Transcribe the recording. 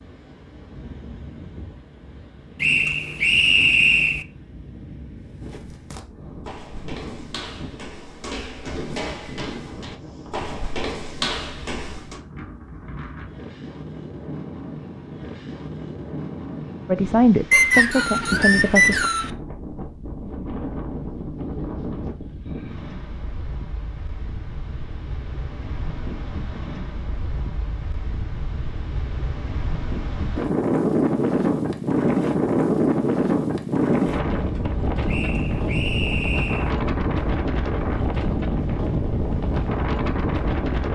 Already signed it. Don't look at it. Send it back.